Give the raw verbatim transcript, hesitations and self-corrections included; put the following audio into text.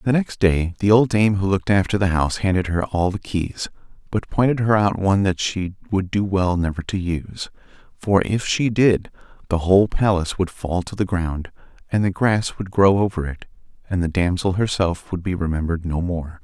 The next day, the old dame who looked after the house handed her all the keys, but pointed her out one that she would do well never to use, for if she did, the whole palace would fall to the ground, and the grass would grow over it, and the damsel herself would be remembered no more.